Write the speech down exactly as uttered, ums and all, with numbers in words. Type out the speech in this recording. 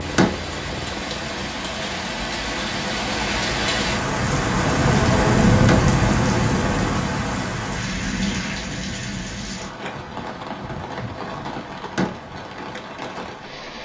(no speech)